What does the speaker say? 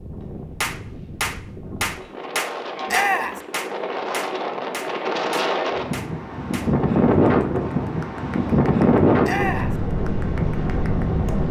(no speech)